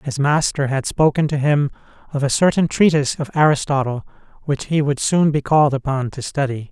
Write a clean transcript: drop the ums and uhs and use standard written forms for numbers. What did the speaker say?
His master had spoken to him of a certain treatise of Aristotle which he would soon be called upon to study.